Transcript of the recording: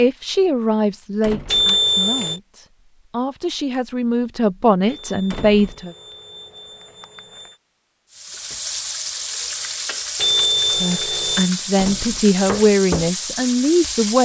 If she arrives late at night, after she has removed her bonnet and bathed her and then pity her weariness and leads the way